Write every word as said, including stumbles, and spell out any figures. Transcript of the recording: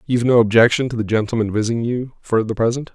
You've no objection to the gentleman visiting you for the present?